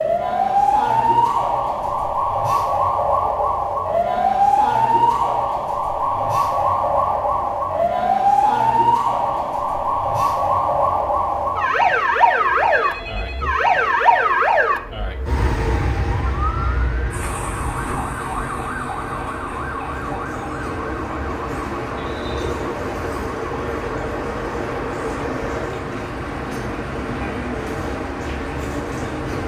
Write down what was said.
(no speech)